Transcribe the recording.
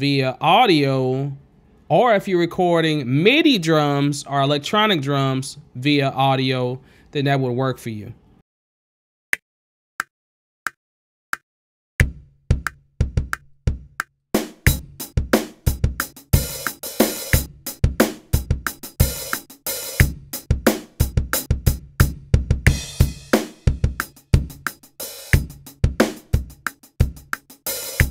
via audio, or if you're recording MIDI drums or electronic drums via audio, then that would work for you.